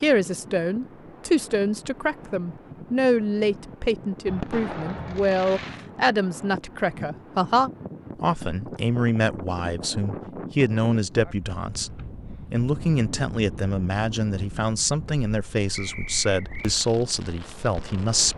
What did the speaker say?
Here is a stone, 2 stones to crack them. No late patent improvement. Well, Adam's nutcracker. Haha. Often, Amory met wives whom he had known as debutantes, and looking intently at them imagined that he found something in their faces which said his soul so that he felt he must